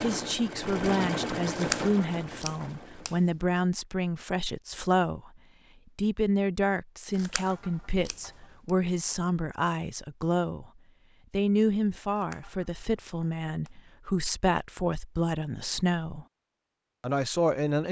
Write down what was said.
His cheeks were blanched as the flume–head foam When the brown spring freshets flow. Deep in their dark cincalcon pits Were his sombre eyes aglow. They knew him far for the fitful man Who spat forth blood on the snow. And I saw in an